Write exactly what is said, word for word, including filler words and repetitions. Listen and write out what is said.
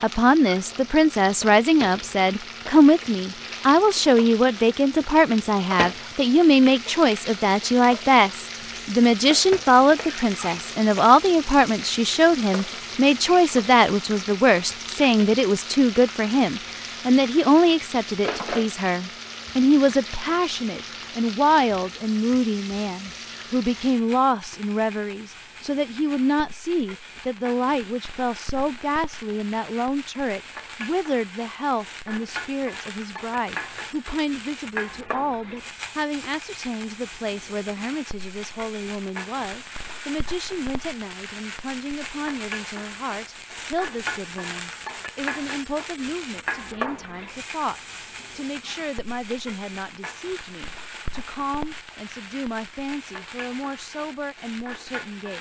Upon this, the princess, rising up, said, "Come with me. I will show you what vacant apartments I have, that you may make choice of that you like best." The magician followed the princess, and of all the apartments she showed him, made choice of that which was the worst, saying that it was too good for him, and that he only accepted it to please her. And he was a passionate and wild and moody man, who became lost in reveries, so that he would not see that the light which fell so ghastly in that lone turret withered the health and the spirits of his bride, who pined visibly to all. But having ascertained the place where the hermitage of this holy woman was, the magician went at night, and plunging the poniard into her heart, killed this good woman. It was an impulsive movement to gain time for thought, to make sure that my vision had not deceived me, to calm and subdue my fancy for a more sober and more certain gaze.